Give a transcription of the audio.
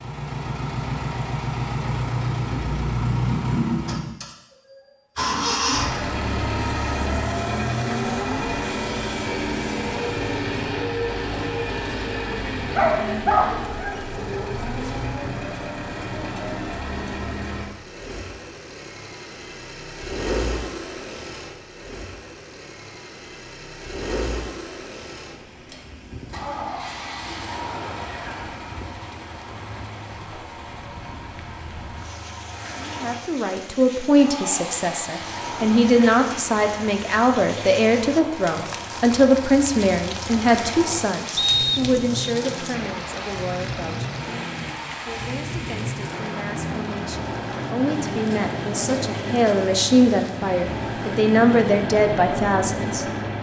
Had the right to appoint his successor, and he did not decide to make Albert the heir to the throne until the prince married and had 2 sons who would ensure the permanence of the royal Belgium. He advanced against it in mass formation, only to be met with such a hail of machine-gun fire that they numbered their dead by thousands.